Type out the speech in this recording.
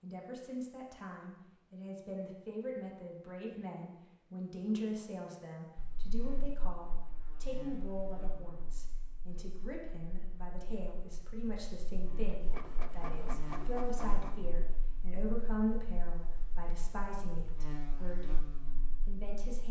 and ever since that time it has been the favorite method of brave men, when danger assails them, to do what they call taking a bull by the horns, and to grip him by the tail is pretty much the same thing, that is, throw aside fear, and overcome the peril by despising it, or invent his